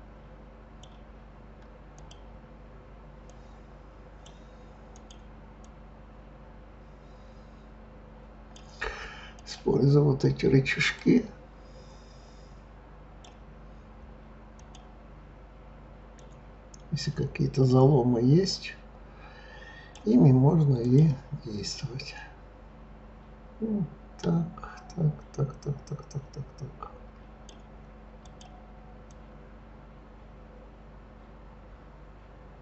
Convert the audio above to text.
Использовать эти рычажки. Если какие-то заломы есть, ими можно и действовать. Так.